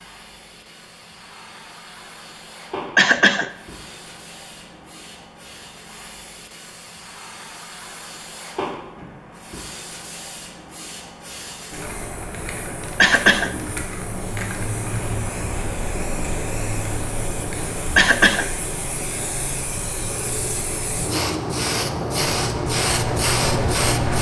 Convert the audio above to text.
(no speech)